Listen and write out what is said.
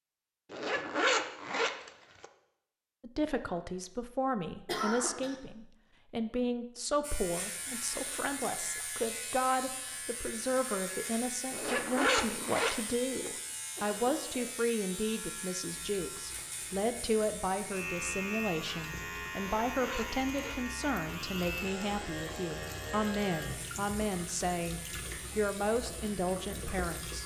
The difficulties before me in escaping and being so poor and so friendless. Good God, the preserver of the innocent, direct me what to do. I was too free indeed with Mrs. Jewkes, led to it by her dissimulation, and by her pretended concern to make me happy with you. Amen, amen, saying, your most indulgent parents.